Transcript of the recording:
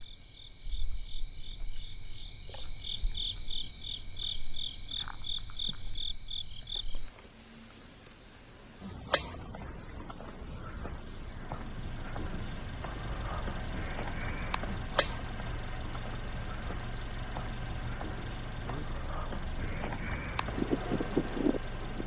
(no speech)